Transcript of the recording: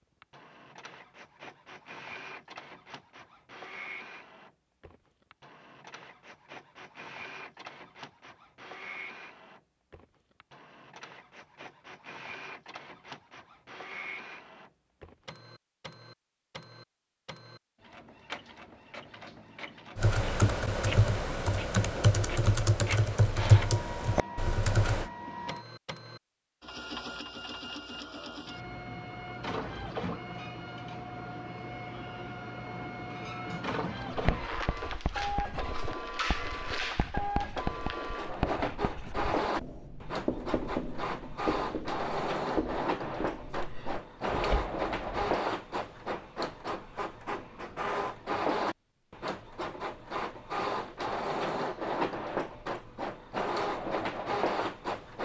(no speech)